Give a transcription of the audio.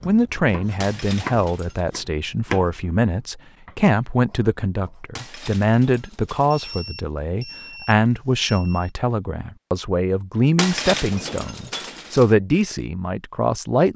When the train had been held at that station for a few minutes, Camp went to the conductor, demanded the cause for the delay, and was shown my telegram. Causeway of gleaming stepping stones, so that DC might cross lightly